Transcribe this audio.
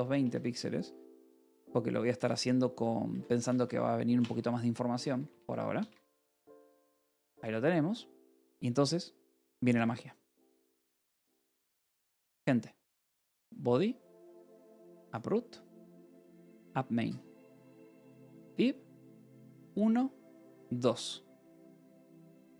20 píxeles, porque lo voy a estar haciendo pensando que va a venir un poquito más de información por ahora. Ahí lo tenemos. Y entonces viene la magia. Gente. Body. Uproot. UpMain. Div. 1, 2.